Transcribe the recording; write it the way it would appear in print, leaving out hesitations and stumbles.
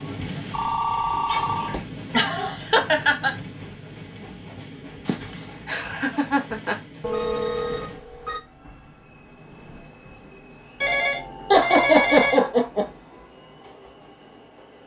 (no speech)